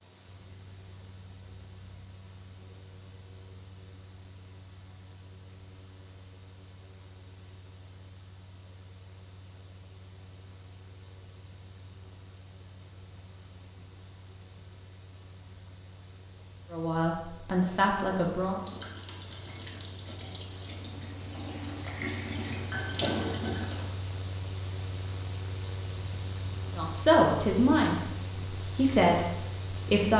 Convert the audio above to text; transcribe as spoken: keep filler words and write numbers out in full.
For a while and sat like a bronze. Not so, 'tis mine. He said, If thou